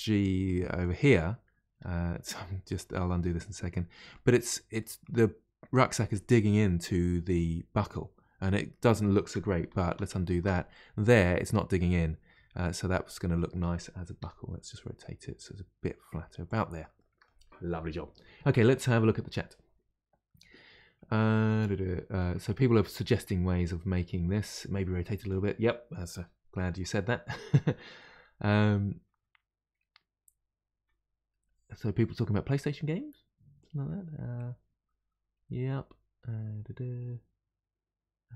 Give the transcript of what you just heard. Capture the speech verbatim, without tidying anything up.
G over here. Uh, so I'm just I'll undo this in a second. But it's it's the rucksack is digging into the buckle, and it doesn't look so great. But let's undo that. There, it's not digging in, uh, so that's going to look nice as a buckle. Let's just rotate it so it's a bit flatter about there. Lovely job. Okay, let's have a look at the chat. Uh, uh, so people are suggesting ways of making this. Maybe rotate it a little bit. Yep, that's uh, glad you said that. um, so people talking about PlayStation games, something like that. Uh, yep. Uh,